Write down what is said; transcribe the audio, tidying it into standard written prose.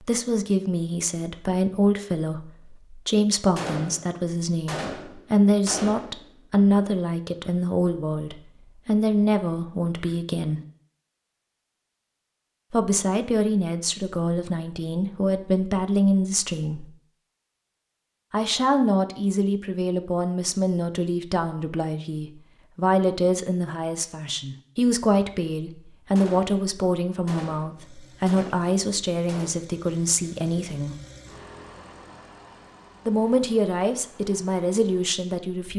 "This was give me," he said, "by an old fellow, James Parkins, that was his name, and there's not another like it in the whole world, and there never won't be again." For beside Peary Ned stood a girl of 19 who had been paddling in the stream. "I shall not easily prevail upon Miss Milner to leave town," replied he, "while it is in the highest fashion." She was quite pale, and the water was pouring from her mouth, and her eyes were staring as if they couldn't see anything. "The moment he arrives, it is my resolution that you refuse